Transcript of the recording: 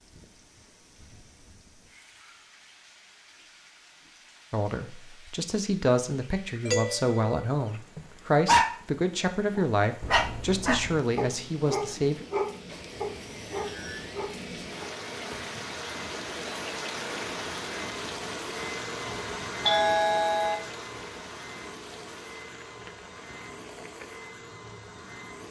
Shoulder, just as he does in the picture you love so well at home. Christ, the good shepherd of your life, just as surely as he was the Savior.